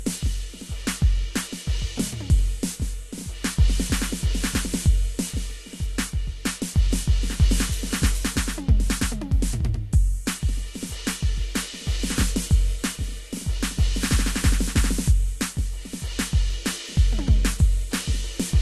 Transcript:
(no speech)